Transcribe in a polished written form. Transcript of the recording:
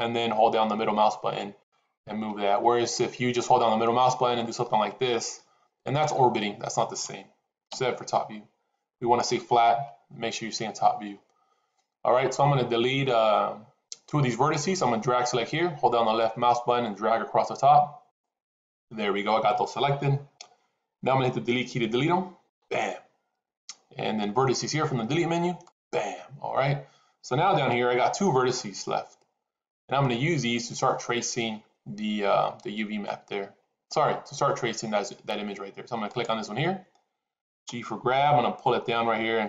and then hold down the middle mouse button and move that. Whereas if you just hold down the middle mouse button and do something like this, and that's orbiting, that's not the same. Except for top view. We want to see flat, make sure you see in top view. All right, so I'm going to delete 2 of these vertices. I'm going to drag select here, hold down the left mouse button and drag across the top. There we go, I got those selected. Now I'm going to hit the delete key to delete them. Bam. And then vertices here from the delete menu. Bam. All right. So now down here, I got 2 vertices left. And I'm going to use these to start tracing the UV map there. Sorry, to start tracing that image right there. So I'm going to click on this one here. G for grab. I'm going to pull it down right here